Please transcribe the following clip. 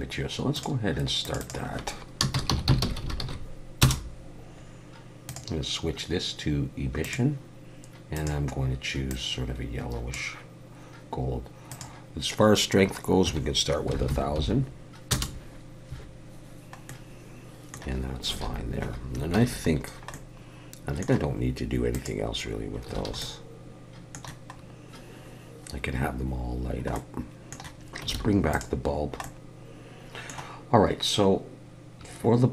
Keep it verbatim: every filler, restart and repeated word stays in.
Here, so let's go ahead and start that. I'm going to switch this to emission, and I'm going to choose sort of a yellowish gold. As far as strength goes, we can start with a thousand, and that's fine there. And I think I think I don't need to do anything else really with those. I can have them all light up. Let's bring back the bulb. All right, so for the